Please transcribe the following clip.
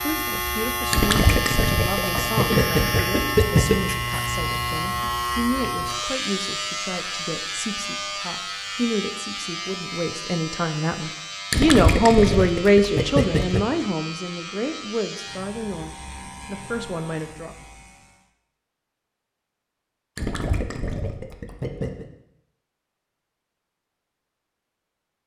Beautiful smooth, it's such a lovely song, but as soon as he caught sight of him, he knew it was quite useless to try to get Seep Seep to talk. He knew that Seep Seep wouldn't waste any time that way. You know, home is where you raise your children, and my home is in the great woods farther north. The first one might have dropped.